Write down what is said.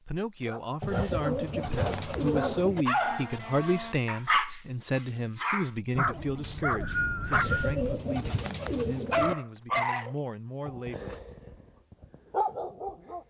Pinocchio offered his arm to Geppetto, who was so weak he could hardly stand, and said to him he was beginning to feel discouraged. His strength was leaving him, and his breathing was becoming more and more labored.